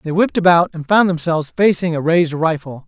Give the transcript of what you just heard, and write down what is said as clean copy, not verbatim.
They whipped about and found themselves facing a raised rifle.